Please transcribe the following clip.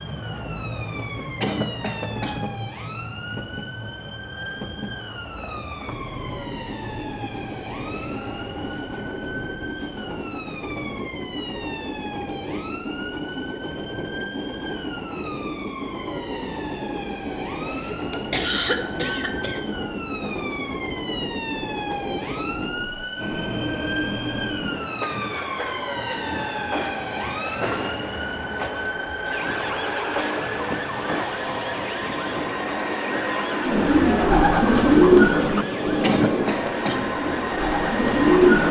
(no speech)